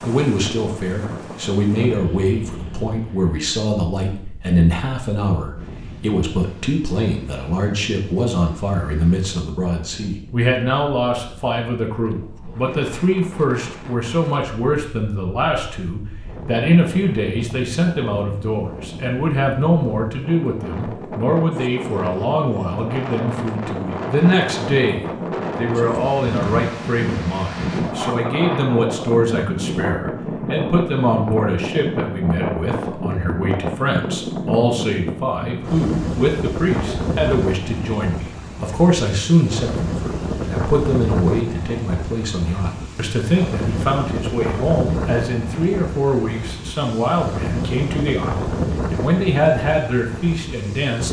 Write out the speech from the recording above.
The wind was still fair, so we made our way for the point where we saw the light, and in half an hour, it was but too plain that a large ship was on fire in the midst of the broad sea. We had now lost 5 of the crew, but the 3 first were so much worse than the last 2 that in a few days they sent them out of doors, and would have no more to do with them, nor would they for a long while give them food to eat. The next day they were all in a right frame of mind, so I gave them what stores I could spare, and put them on board a ship that we met with on her way to France, all save 5, who, with the priest, had a wish to join me. Of course I soon set them free, and put them in a way to take my place on the island. It was to think that he found his way home, as in 3 or 4 weeks some wild men came to the island, and when they had had their feast and dance,